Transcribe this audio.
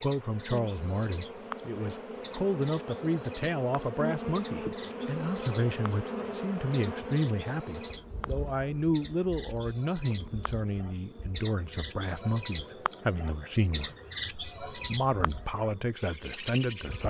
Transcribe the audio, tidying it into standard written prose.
Quote from Charles Marty, "It was cold enough to freeze the tail off a brass monkey," an observation which seemed to me extremely happy, though I knew little or nothing concerning the endurance of brass monkeys, having never seen one. Modern politics have descended to such